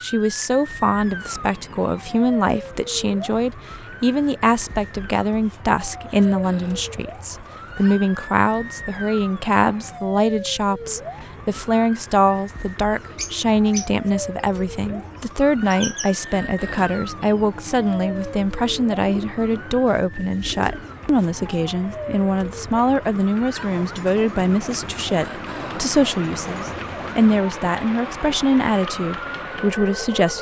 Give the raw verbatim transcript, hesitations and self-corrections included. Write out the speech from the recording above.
She was so fond of the spectacle of human life that she enjoyed even the aspect of gathering dusk in the London streets. The moving crowds, the hurrying cabs, the lighted shops, the flaring stalls, the dark, shining dampness of everything. The third night I spent at the Cutters, I awoke suddenly with the impression that I had heard a door open and shut. On this occasion, in one of the smaller of the numerous rooms devoted by Missus Touchett to social uses, and there was that in her expression and attitude which would have suggested